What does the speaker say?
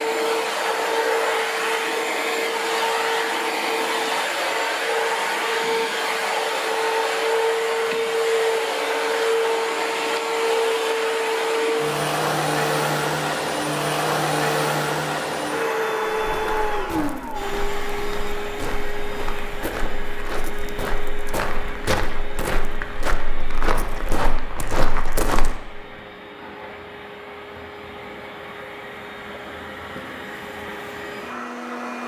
(no speech)